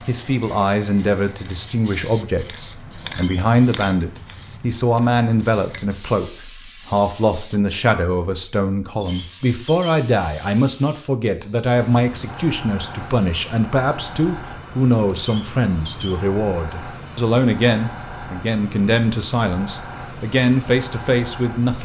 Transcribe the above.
His feeble eyes endeavored to distinguish objects, and behind the bandit he saw a man enveloped in a cloak, half lost in the shadow of a stone column. "Before I die, I must not forget that I have my executioners to punish, and perhaps too, who knows, some friends to reward." He was alone again condemned to silence, again face to face with nothing.